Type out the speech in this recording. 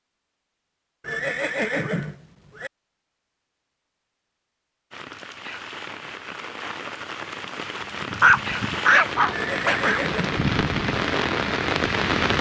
(no speech)